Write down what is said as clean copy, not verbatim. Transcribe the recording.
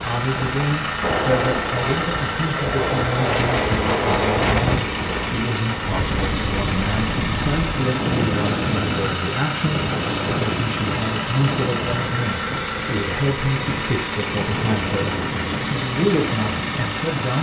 Aangegeben, server identity it was impossible for one man to decide correctly without a team of the action, but he should have a council of 1 minute. It would help him to fix the proper time code. We look up and put down